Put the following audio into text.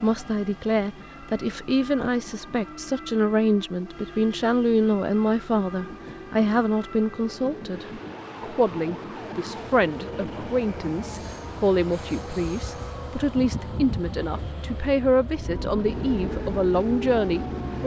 must I declare that if even I suspect such an arrangement between Chanlouineau and my father, I have not been consulted." "Quadling, this friend, acquaintance, call him what you please, but at least intimate enough to pay her a visit on the eve of a long journey,